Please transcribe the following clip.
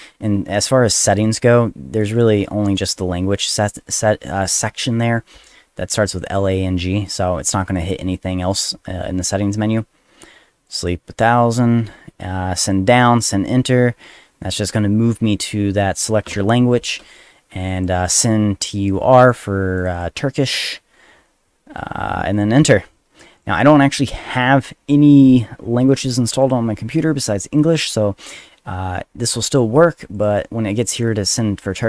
And as far as settings go, there's really only just the language section there that starts with LANG, so it's not going to hit anything else in the settings menu. Sleep 1000, send down, send enter. That's just going to move me to that select your language, and send TUR for Turkish, and then enter. Now, I don't actually have any languages installed on my computer besides English, so this will still work, but when it gets here to send for